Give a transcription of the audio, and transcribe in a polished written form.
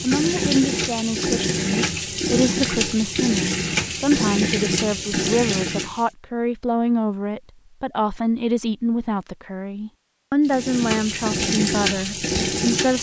Among the Hindustani Christians it is the Christmas dinner. Sometimes it is served with rivers of hot curry flowing over it, but often it is eaten without the curry. 1 dozen lamb chops in butter, instead of